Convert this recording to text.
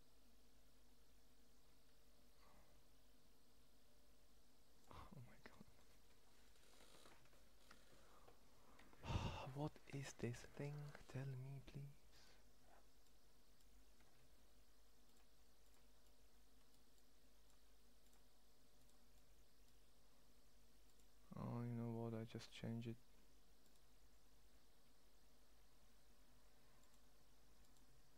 Oh my god. What is this thing? Tell me, please. Oh, you know what? I just changed it.